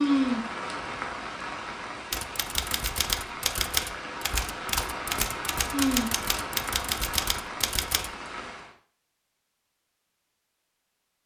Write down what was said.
(no speech)